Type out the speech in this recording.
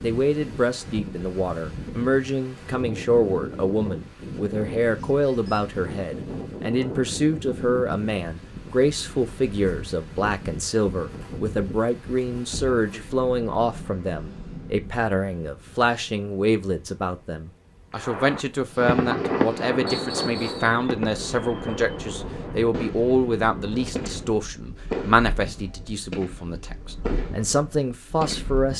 They waded breast-deep in the water, emerging, coming shoreward, a woman, with her hair coiled about her head, and in pursuit of her a man, graceful figures of black and silver, with a bright green surge flowing off from them, a pattering of flashing wavelets about them. I shall venture to affirm that, whatever difference may be found in their several conjectures, they will be all without the least distortion, manifestly deducible from the text. And something phosphorescent